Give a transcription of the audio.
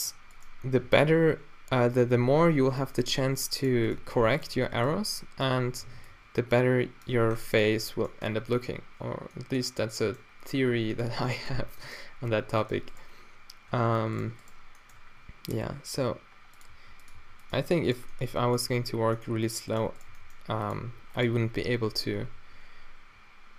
the better, the more you will have the chance to correct your errors, and the better your face will end up looking, or at least that's a theory that I have on that topic. Yeah, so I think if I was going to work really slow, I wouldn't be able to